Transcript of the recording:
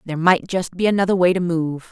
There might just be another way to move.